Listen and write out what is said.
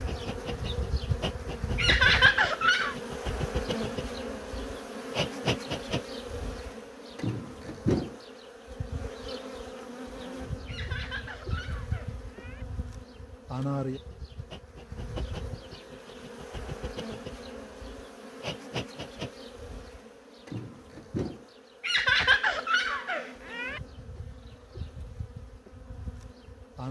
Anari.